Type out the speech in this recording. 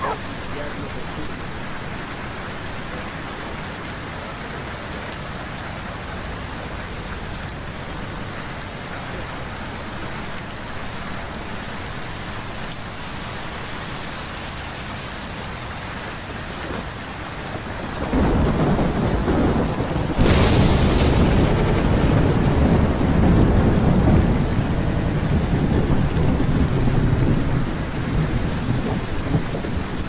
(no speech)